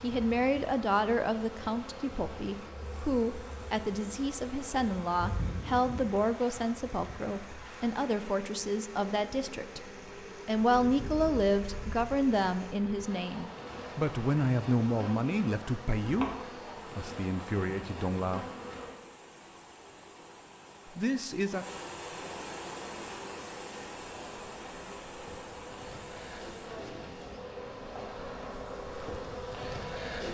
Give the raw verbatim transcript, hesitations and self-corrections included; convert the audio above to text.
He had married a daughter of the Count di Poppi, who, at the decease of his son-in-law, held the Borgo San Sepolcro and other fortresses of that district, and while Niccolò lived, governed them in his name. "But when I have no more money left to pay you?" asked the infuriated Danglars. "This is a...